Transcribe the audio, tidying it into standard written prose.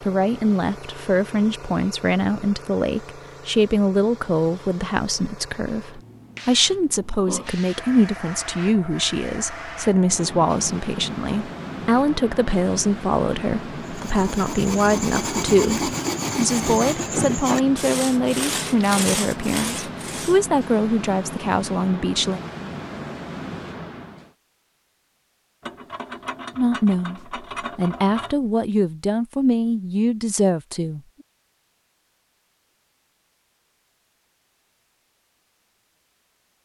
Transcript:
The right and left fir-fringed points ran out into the lake, shaping a little cove with the house in its curve. "I shouldn't suppose it could make any difference to you who she is," said Mrs. Wallace impatiently. Alan took the pails and followed her, the path not being wide enough for two. "Mrs. Boyd," said Pauline to the landlady, who now made her appearance, "who is that girl who drives the cows along the beach lane?" "Not known. And after what you have done for me, you deserve to."